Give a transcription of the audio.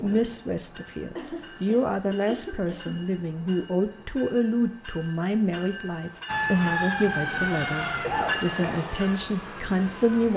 Miss Westerfield, you are the last person living who ought to allude to my married life. Another, he read the letters with an attention constantly